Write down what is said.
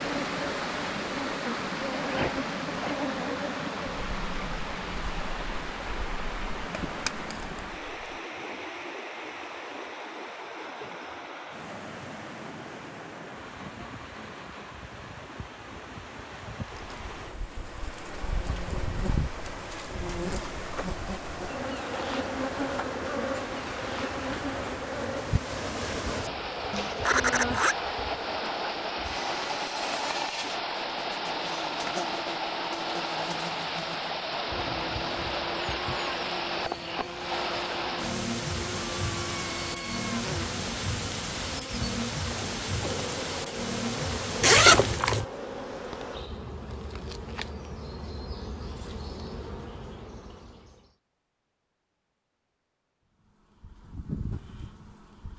(no speech)